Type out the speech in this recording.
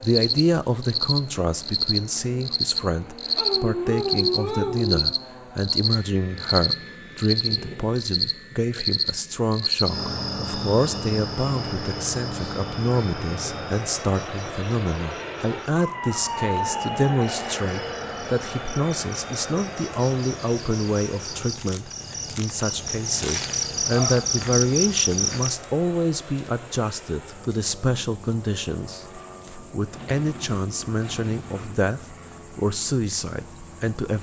The idea of the contrast between seeing his friend partaking of the dinner and imagining her drinking the poison gave him a strong shock. Of course, they abound with eccentric abnormities and startling phenomena. I add this case to demonstrate that hypnosis is not the only open way of treatment in such cases, and that the variation must always be adjusted to the special conditions, with any chance mentioning of death or suicide, and to